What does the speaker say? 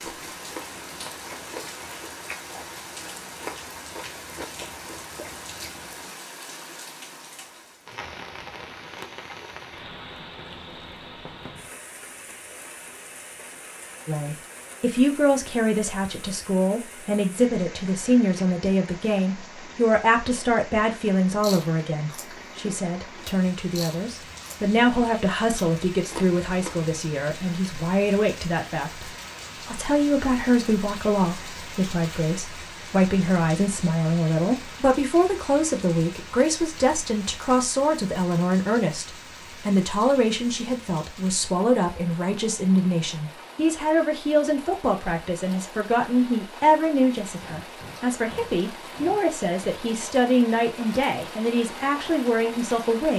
If you girls carry this hatchet to school and exhibit it to the seniors on the day of the game, you are apt to start bad feelings all over again, she said, turning to the others. But now he'll have to hustle if he gets through with high school this year, and he's wide awake to that fact. I'll tell you about her as we walk along, replied Grace, wiping her eyes and smiling a little. But before the close of the week, Grace was destined to cross swords with Eleanor and Ernest, and the toleration she had felt was swallowed up in righteous indignation. He's head over heels in football practice and has forgotten he ever knew Jessica. As for Hippie, Nora says that he's studying night and day, and that he's actually worrying himself away